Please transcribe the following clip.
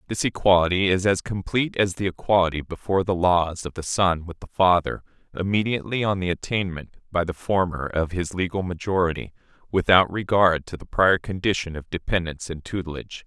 This equality is as complete as the equality before the laws of the Son with the Father, immediately on the attainment by the former of his legal majority, without regard to the prior condition of dependence and tutelage.